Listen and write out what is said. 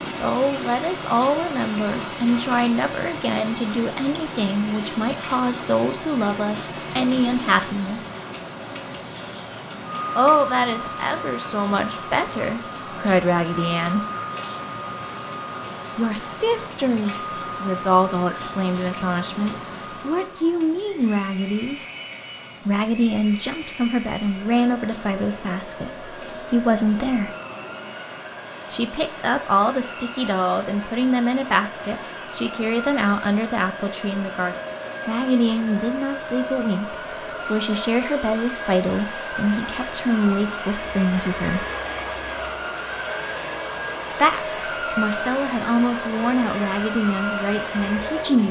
So let us all remember and try never again to do anything which might cause those who love us any unhappiness. Oh, that is ever so much better, cried Raggedy Ann. Your sisters! The dolls all exclaimed in astonishment. What do you mean, Raggedy? Raggedy Ann jumped from her bed and ran over to Fido's basket. He wasn't there. She picked up all the sticky dolls and putting them in a basket, she carried them out under the apple tree in the garden. Raggedy Ann did not sleep a wink, for she shared her bed with Fido, and he kept her awake whispering to her. Fact! Marcella had almost worn out Raggedy Ann's right hand teaching you